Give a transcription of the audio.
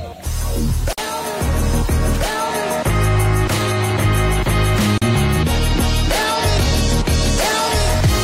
(no speech)